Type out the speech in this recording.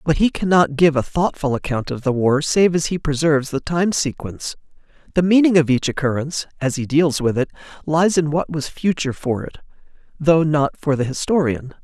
But he cannot give a thoughtful account of the war save as he preserves the time sequence. The meaning of each occurrence, as he deals with it, lies in what was future for it, though not for the historian.